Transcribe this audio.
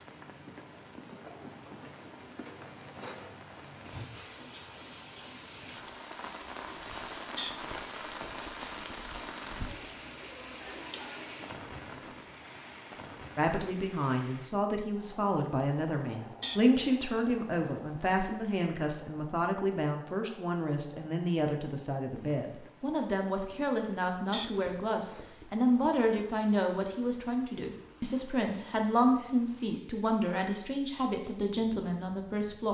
Rapidly behind and saw that he was followed by another man. Ling Chu turned him over, unfastened the handcuffs, and methodically bound first one wrist and then the other to the side of the bed. One of them was careless enough not to wear gloves, and unbothered if I know what he was trying to do. Mrs. Prince had long since ceased to wonder at the strange habits of the gentleman on the first floor.